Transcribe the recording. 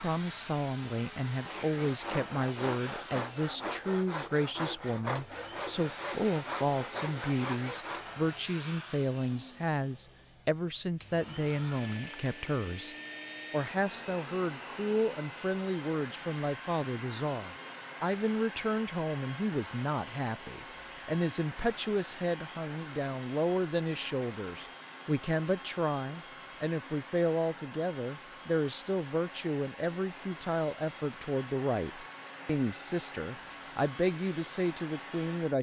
promised solemnly and have always kept my word as this true, gracious woman, so full of faults and beauties, virtues and failings, has, ever since that day and moment, kept hers? Or hast thou heard cruel, unfriendly words from thy father the Tsar? Ivan returned home, and he was not happy, and his impetuous head hung down lower than his shoulders. We can but try, and if we fail altogether, there is still virtue in every futile effort toward the right. King's sister, I beg you to say to the Queen that I